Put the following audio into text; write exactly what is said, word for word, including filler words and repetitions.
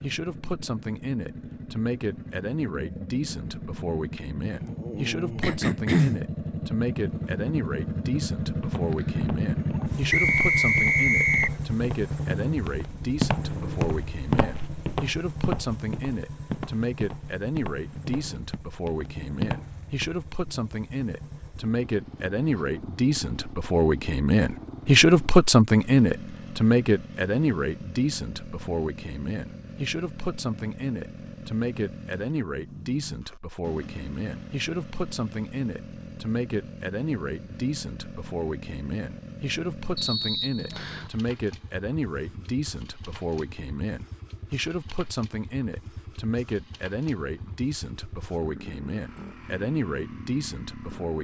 He should have put something in it, to make it, at any rate, decent before we came in. He should have put something in it, to make it, at any rate, decent before we came in. He should have put something in it, to make it, at any rate, decent before we came in. He should have put something in it, to make it, at any rate, decent before we came in. He should have put something in it, to make it, at any rate, decent before we came in. He should have put something in it, to make it, at any rate, decent before we came in. He should have put something in it, to make it, at any rate, decent before we came in. He should have put something in it, to make it, at any rate, decent before we came in. He should have put something in it, to make it, at any rate, decent before we came in. He should have put something in it, to make it, at any rate, decent before we came in. At any rate, decent before we